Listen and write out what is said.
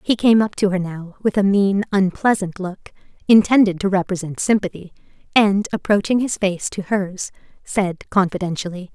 He came up to her now with a mean, unpleasant look, intended to represent sympathy, and, approaching his face to hers, said confidentially,